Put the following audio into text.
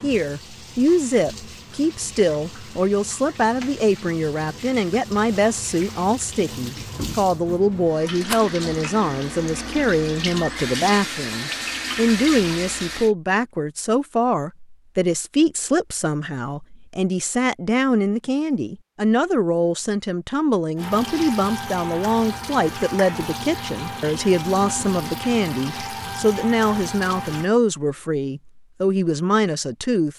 Here, use zip. Keep still, or you'll slip out of the apron you're wrapped in and get my best suit all sticky," called the little boy who held him in his arms and was carrying him up to the bathroom. In doing this, he pulled backwards so far that his feet slipped somehow, and he sat down in the candy. Another roll sent him tumbling bumpity-bump down the long flight that led to the kitchen, as he had lost some of the candy, so that now his mouth and nose were free, though he was minus a tooth.